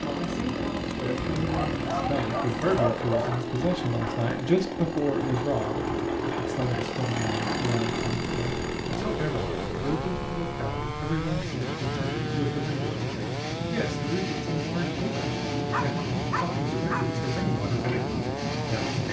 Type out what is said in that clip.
That referred to it in his possession last night, just before it was robbed. Somebody's coming around. It's so everywhere. Everyone sees it. Yes, the reasons.